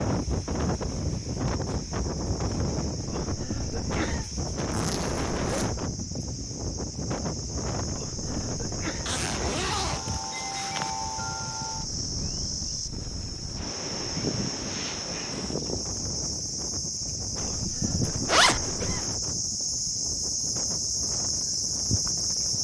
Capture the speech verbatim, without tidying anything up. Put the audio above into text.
(no speech)